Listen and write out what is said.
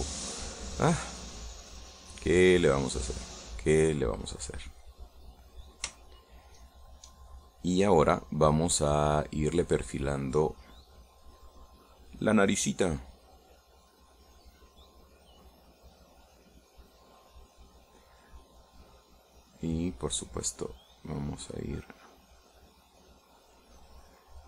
¿Qué le vamos a hacer? ¿Qué le vamos a hacer? Y ahora vamos a irle perfilando la naricita. Y por supuesto vamos a ir